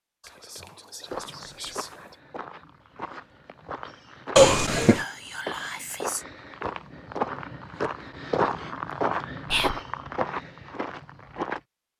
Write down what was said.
(no speech)